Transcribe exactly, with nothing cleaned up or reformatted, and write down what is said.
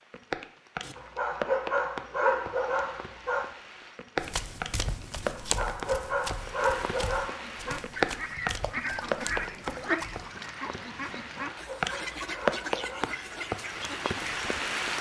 (no speech)